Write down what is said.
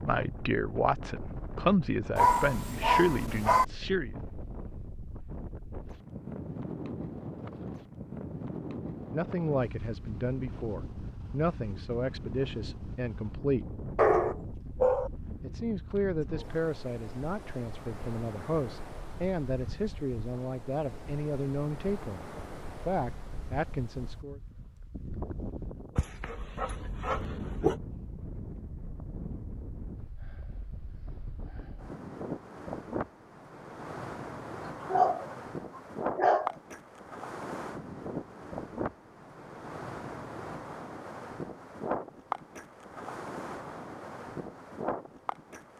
My dear Watson, clumsy as I've been, you surely do not seriously. Nothing like it has been done before. Nothing so expeditious and complete. It seems clear that this parasite is not transferred from another host, and that its history is unlike that of any other known tapeworm. In fact, Atkinson scored...